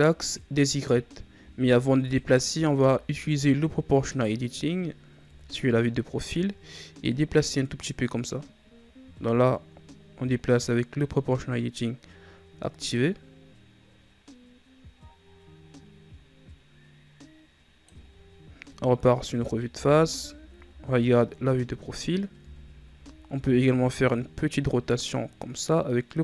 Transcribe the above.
l'axe des Y. Mais avant de déplacer, on va utiliser le proportional editing sur la vue de profil et déplacer un tout petit peu comme ça. Donc là, on déplace avec le proportional editing activé. On repart sur notre vue de face. On regarde la vue de profil. On peut également faire une petite rotation comme ça avec le